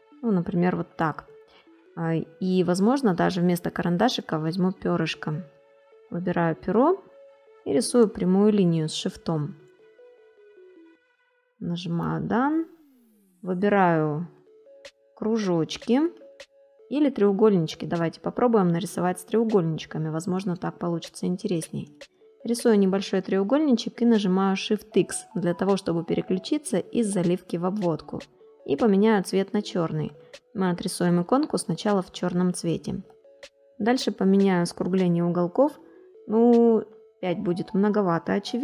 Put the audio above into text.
Ну, например, вот так. И, возможно, даже вместо карандашика возьму перышко. Выбираю перо и рисую прямую линию с шрифтом. Нажимаю Done. Выбираю кружочки или треугольнички. Давайте попробуем нарисовать с треугольничками. Возможно, так получится интересней. Рисую небольшой треугольничек и нажимаю Shift-X для того, чтобы переключиться из заливки в обводку. И поменяю цвет на черный. Мы отрисуем иконку сначала в черном цвете. Дальше поменяю скругление уголков. Ну, 5 будет многовато, очевидно.